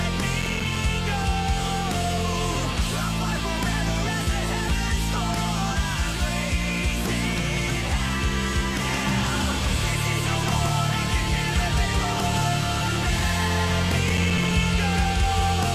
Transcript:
(no speech)